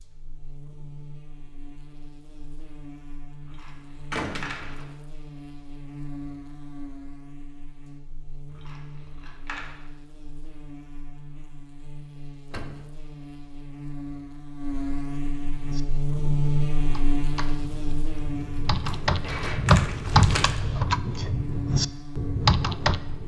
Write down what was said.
(no speech)